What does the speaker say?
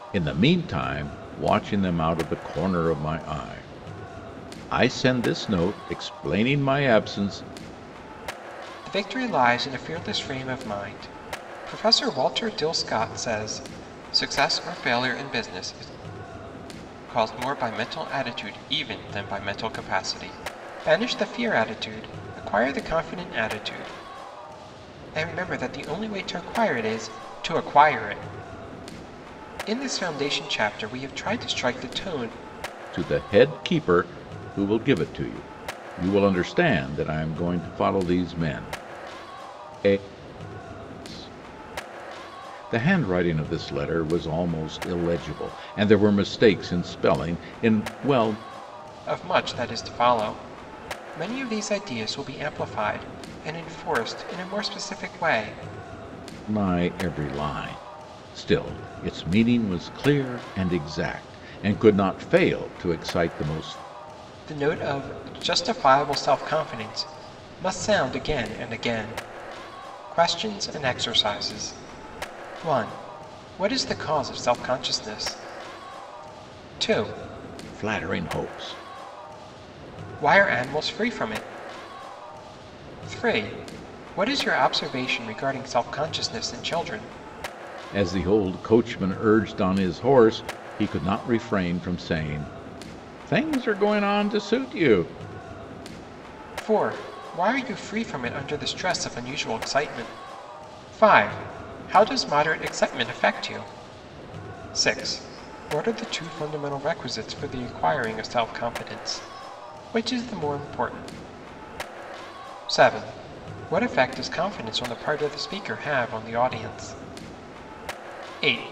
in the meantime watching them out of the corner of my eye. I send this note explaining my absence. Victory lies in a fearless frame of mind. Professor Walter Dill Scott says, success or failure in business is caused more by mental attitude even than by mental capacity. Banish the fear attitude, acquire the confident attitude. And remember that the only way to acquire it is to acquire it. In this foundation chapter, we have tried to strike the tone to the head keeper who will give it to you. You will understand that I am going to follow these men. The handwriting of this letter was almost illegible, and there were mistakes in spelling of much that is to follow. Many of these ideas will be amplified and enforced in a more specific way. My every line. Still, its meaning was clear and exact, and could not fail to excite the most. The note of justifiable self-confidence must sound again and again. Questions and exercises. 1. What is the cause of self-consciousness? 2. Flattering hopes. Why are animals free from it? 3. What is your observation regarding self-consciousness in children? As the old coachman urged on his horse, he could not refrain from saying, "Things are going on to suit you." 4. Why are you free from it under the stress of unusual excitement? 5. How does moderate excitement affect you? 6. What are the 2 fundamental requisites for the acquiring of self-confidence? Which is the more important? 7. What effect does confidence on the part of the speaker have on the audience? 8.